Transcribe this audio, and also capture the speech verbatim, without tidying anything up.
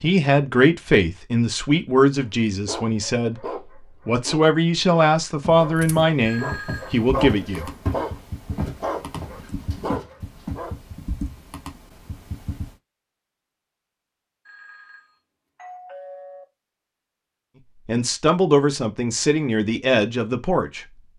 He had great faith in the sweet words of Jesus when he said, "Whatsoever ye shall ask the Father in my name, he will give it you." And stumbled over something sitting near the edge of the porch.